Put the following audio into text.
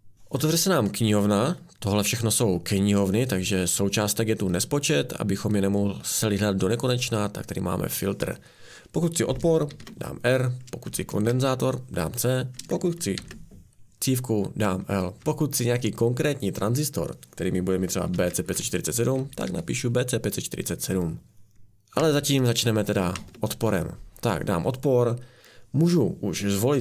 Otevře se nám knihovna, tohle všechno jsou knihovny, takže součástek je tu nespočet, abychom je nemuseli hledat do nekonečna, tak tady máme filtr. Pokud chci odpor, dám R, pokud chci kondenzátor, dám C, pokud chci cívku, dám L. Pokud chci nějaký konkrétní tranzistor, který mi bude mít třeba BC547, tak napíšu BC547. Ale zatím začneme teda odporem. Tak, dám odpor, můžu už zvolit